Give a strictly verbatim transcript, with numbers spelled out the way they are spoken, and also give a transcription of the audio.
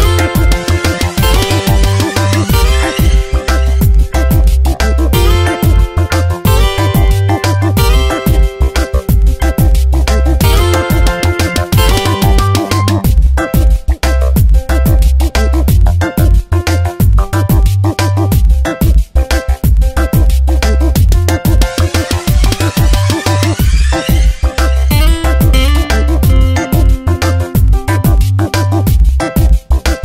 (no speech)